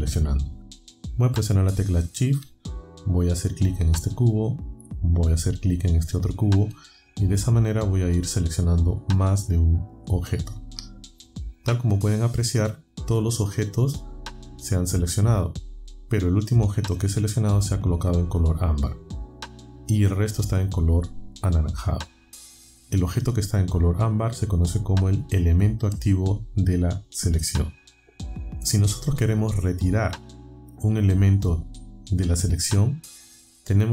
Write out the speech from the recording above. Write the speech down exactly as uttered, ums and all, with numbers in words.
presionando. Voy a presionar la tecla Shift, voy a hacer clic en este cubo, voy a hacer clic en este otro cubo y de esa manera voy a ir seleccionando más de un objeto. Tal como pueden apreciar, todos los objetos se han seleccionado, pero el último objeto que he seleccionado se ha colocado en color ámbar y el resto está en color anaranjado. El objeto que está en color ámbar se conoce como el elemento activo de la selección. Si nosotros queremos retirar un elemento de la selección, tenemos